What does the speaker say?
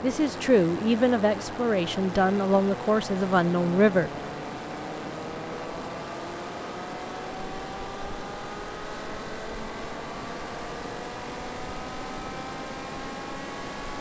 This is true even of exploration done along the courses of unknown rivers.